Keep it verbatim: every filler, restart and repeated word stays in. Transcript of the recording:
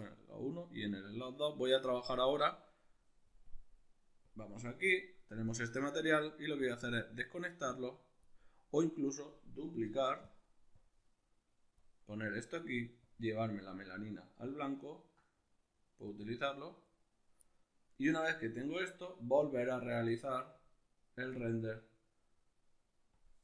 en el slot uno y en el slot dos. Voy a trabajar ahora. Vamos aquí, tenemos este material y lo que voy a hacer es desconectarlo o incluso duplicar, poner esto aquí, llevarme la melanina al blanco, puedo utilizarlo y una vez que tengo esto, volver a realizar el render